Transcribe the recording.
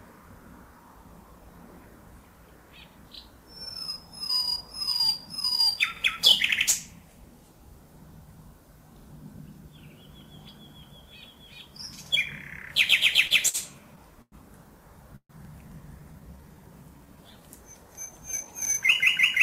(no speech)